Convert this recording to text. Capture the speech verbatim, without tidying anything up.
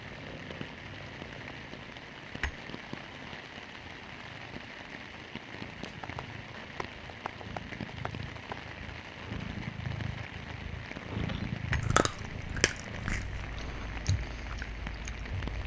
(no speech)